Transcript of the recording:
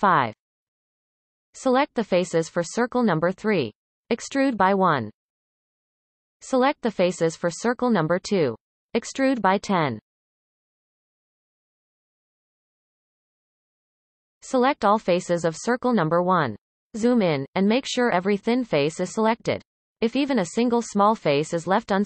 5. Select the faces for circle number 3. Extrude by 1. Select the faces for circle number 2. Extrude by 10. Select all faces of circle number 1. Zoom in, and make sure every thin face is selected. If even a single small face is left unselected,